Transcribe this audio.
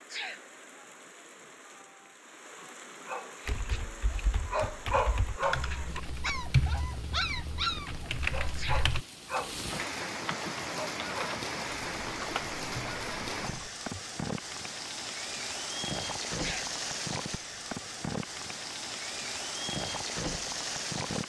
(no speech)